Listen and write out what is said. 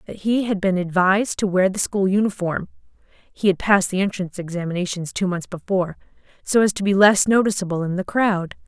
He had been advised to wear the school uniform. He had passed the entrance examinations 2 months before, so as to be less noticeable in the crowd.